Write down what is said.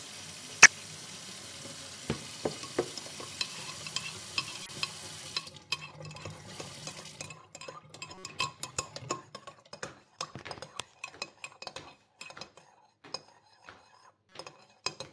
(no speech)